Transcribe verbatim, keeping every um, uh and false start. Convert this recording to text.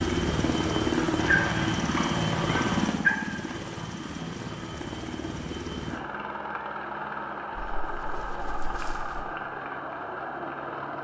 (no speech)